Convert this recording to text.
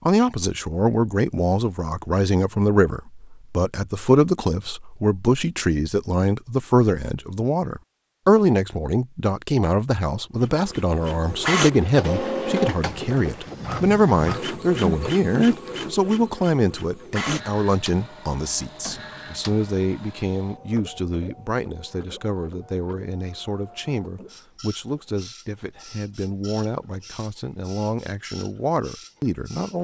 On the opposite shore were great walls of rock rising up from the river, but at the foot of the cliffs were bushy trees that lined the further edge of the water. Early next morning Dot came out of the house with a basket on her arm so big and heavy she could hardly carry it. But never mind, there's no one here, so we will climb into it and eat our luncheon on the seats. As soon as they became used to the brightness, they discovered that they were in a sort of chamber which looks as if it had been worn out by constant and long action of water. Not